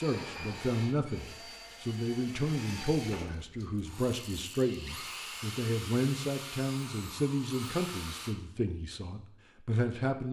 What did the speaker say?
searched, but found nothing. So they returned and told their master, whose breast was straitened, that they had ransacked towns and cities and countries for the thing he sought, but had happened